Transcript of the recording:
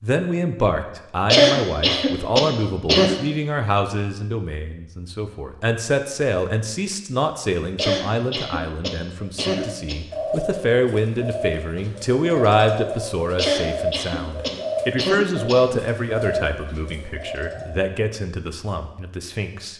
Then we embarked, I and my wife, with all our movables, leaving our houses and domains and so forth, and set sail, and ceased not sailing from island to island and from sea to sea, with a fair wind and a favouring, till we arrived at Bassorah safe and sound. It refers as well to every other type of moving picture that gets into the slum. The Sphinx